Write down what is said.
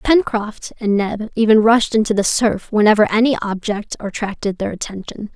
Pencroft and Neb even rushed into the surf whenever any object attracted their attention.